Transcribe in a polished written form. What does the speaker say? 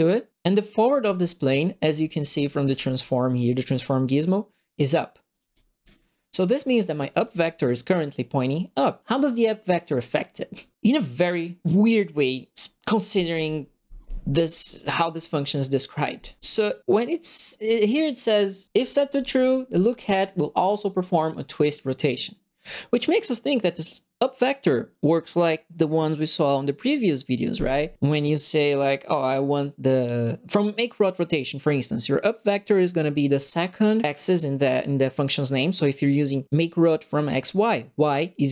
to it. And the forward of this plane, as you can see from the transform here, the transform gizmo, is up. So this means that my up vector is currently pointing up. How does the up vector affect it? In a very weird way, considering this, how this function is described. So when here it says, if set to true, the look head will also perform a twist rotation, which makes us think that this up vector works like the ones we saw on the previous videos, right? When you say like, oh, I want from make rot rotation, for instance, your up vector is going to be the second axis in the function's name. So if you're using make rot from xy, y is